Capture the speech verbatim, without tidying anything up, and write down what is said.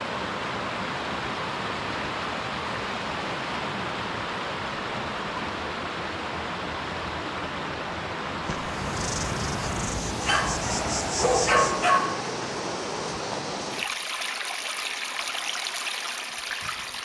(no speech)